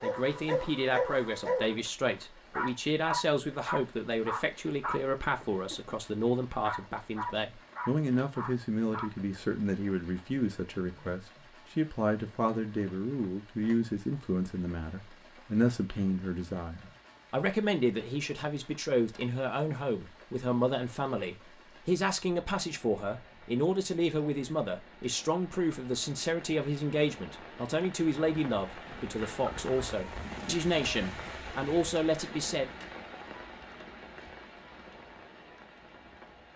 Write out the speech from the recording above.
They greatly impeded our progress up Davis Strait, but we cheered ourselves with the hope that they would effectually clear a path for us across the northern part of Baffin's Bay. Knowing enough of his humility to be certain that he would refuse such a request, she applied to Father de Bérulle to use his influence in the matter, and thus obtained her desire. I recommended that he should have his betrothed in her own home, with her mother and family. His asking a passage for her, in order to leave her with his mother, is strong proof of the sincerity of his engagement, not only to his lady love, but to the fox also, his nation, and also let it be said